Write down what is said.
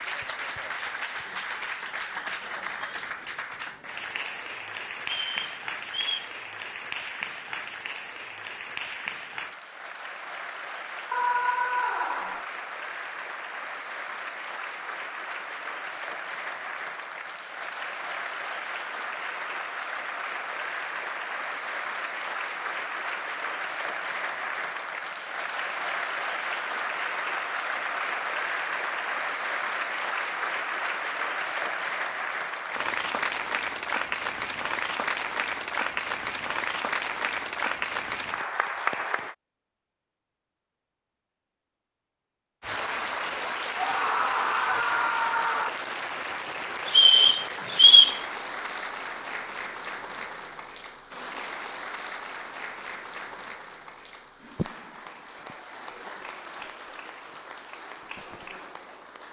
(no speech)